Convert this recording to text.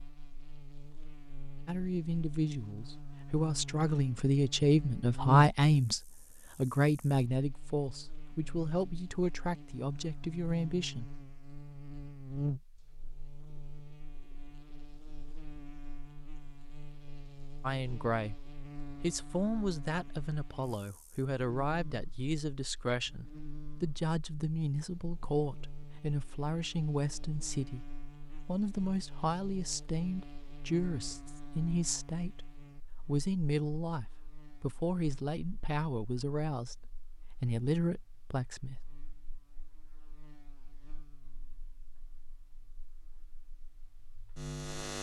Battery of individuals who are struggling for the achievement of high aims, a great magnetic force which will help you to attract the object of your ambition. Iron Grey. His form was that of an Apollo who had arrived at years of discretion, the judge of the municipal court in a flourishing western city, one of the most highly esteemed jurists in his state, was in middle life before his latent power was aroused, an illiterate blacksmith.